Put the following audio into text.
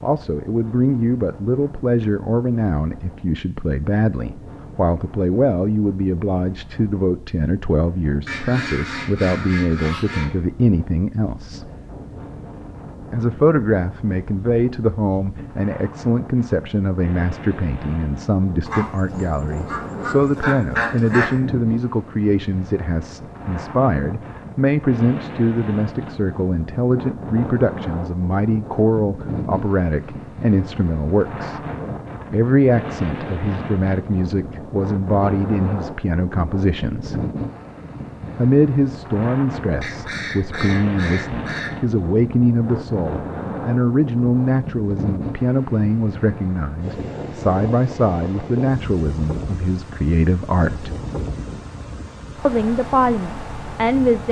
Also, it would bring you but little pleasure or renown if you should play badly, while to play well you would be obliged to devote 10 or 12 years to practice without being able to think of anything else. As a photograph may convey to the home an excellent conception of a master painting in some distant art gallery, so the piano, in addition to the musical creations it has inspired, may present to the domestic circle intelligent reproductions of mighty choral, operatic, and instrumental works. Every accent of his dramatic music was embodied in his piano compositions. Amid his storm and stress, whispering and listening, his awakening of the soul, an original naturalism of piano playing was recognized, side by side with the naturalism of his creative art. Building the Parliament and visit